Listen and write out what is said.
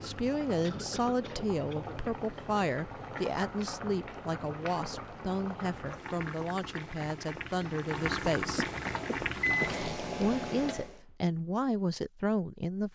Spewing a solid tail of purple fire, the Atlas leaped like a wasp-stung heifer from the launching pads and thundered into space. What is it, and why was it thrown in the